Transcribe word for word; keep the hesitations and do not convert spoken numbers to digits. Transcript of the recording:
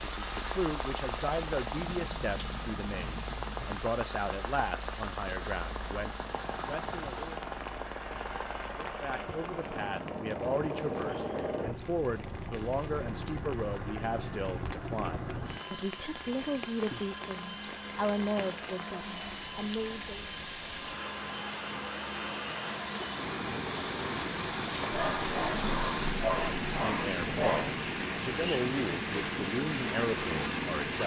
the flute which has guided our devious steps through the maze, and brought us out at last on higher ground, whence, resting a little back over the path we have already traversed, and forward to the longer and steeper road we have still to climb. But we took little heed of these things. Our nerves were better, and made them. On air fall, the demo rules which balloons and aeroplanes are accepted.